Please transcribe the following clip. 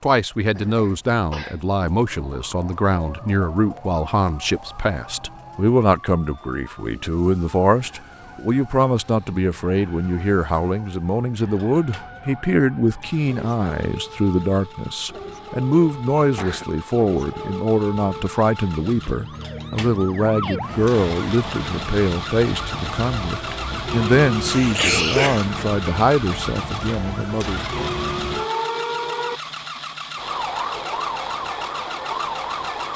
Twice we had to nose down and lie motionless on the ground near a root while Han's ships passed. "We will not come to grief, we two in the forest. Will you promise not to be afraid when you hear howlings and moanings in the wood?" He peered with keen eyes through the darkness, and moved noiselessly forward in order not to frighten the weeper. A little ragged girl lifted her pale face to the convict, and then, seized with alarm, tried to hide herself again in her mother's arms.